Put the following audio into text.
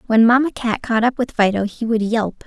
When Mama Cat caught up with Fido, he would yelp.